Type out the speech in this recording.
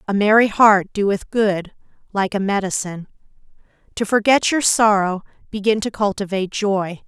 A merry heart doeth good, like a medicine. To forget your sorrow, begin to cultivate joy.